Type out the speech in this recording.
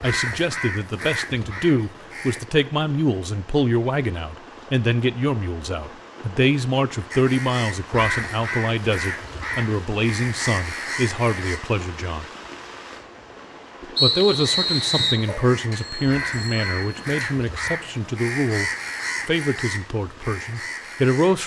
I suggested that the best thing to do was to take my mules and pull your wagon out, and then get your mules out. A day's march of 30 miles across an alkali desert under a blazing sun is hardly a pleasure jaunt. But there was a certain something in Pershing's appearance and manner which made him an exception to the rule, favoritism toward Pershing. It arose